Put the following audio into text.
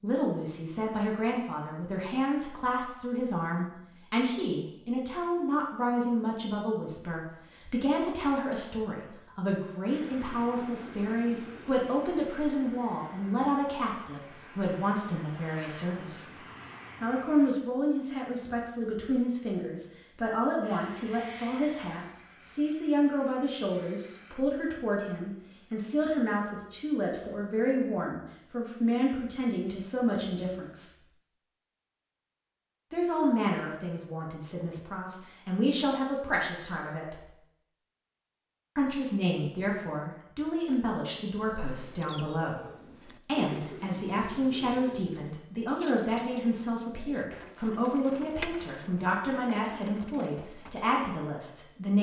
Little Lucy sat by her grandfather with her hands clasped through his arm, and he, in a tone not rising much above a whisper, began to tell her a story of a great and powerful fairy who had opened a prison wall and let out a captive who had once done nefarious service. Alicorn was rolling his hat respectfully between his fingers, but all at once he let fall his hat, seized the young girl by the shoulders, pulled her toward him, and sealed her mouth with 2 lips that were very warm for a man pretending to so much indifference. "There's all manner of things wanted," said Miss Pross, "and we shall have a precious time of it." Cruncher's name, therefore, duly embellished the doorposts down below. And, as the afternoon shadows deepened, the owner of that name himself appeared, from overlooking a painter whom Dr. Manette had employed to add to the list the name